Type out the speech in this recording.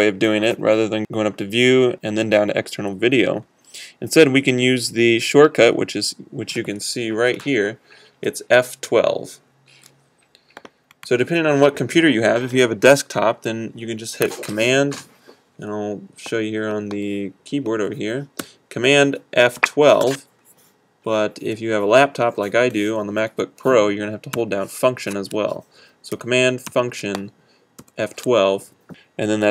way of doing it rather than going up to View and then down to External Video. Instead, we can use the shortcut, which you can see right here. It's F12. So depending on what computer you have, if you have a desktop, then you can just hit Command, and I'll show you here on the keyboard over here, Command F12. But if you have a laptop like I do on the MacBook Pro, you're going to have to hold down Function as well. So Command Function F12, and then that